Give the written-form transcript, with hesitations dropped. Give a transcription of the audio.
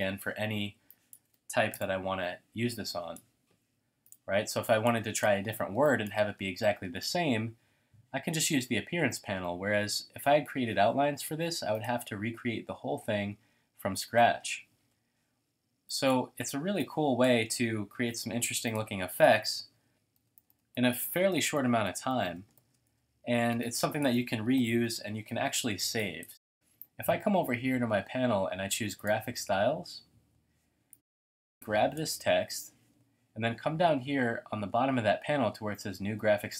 and for any type that I want to use this on, right? So if I wanted to try a different word and have it be exactly the same, I can just use the appearance panel, whereas if I had created outlines for this, I would have to recreate the whole thing from scratch. So it's a really cool way to create some interesting looking effects in a fairly short amount of time, and it's something that you can reuse and you can actually save. If I come over here to my panel and I choose Graphic Styles, grab this text, and then come down here on the bottom of that panel to where it says New Graphic Style.